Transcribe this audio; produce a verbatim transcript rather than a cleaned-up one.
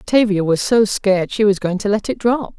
Tavia was so scared she was going to let it drop.